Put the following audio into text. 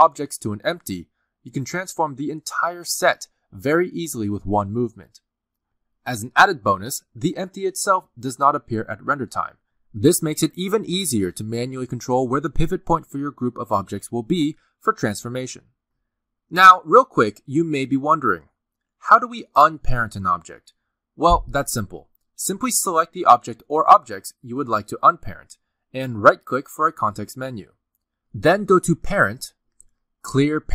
objects to an empty, you can transform the entire set very easily with one movement. As an added bonus, the empty itself does not appear at render time. This makes it even easier to manually control where the pivot point for your group of objects will be for transformation. Now, real quick, you may be wondering, how do we unparent an object? Well, that's simple. Simply select the object or objects you would like to unparent, and right-click for a context menu. Then go to Parent, Clear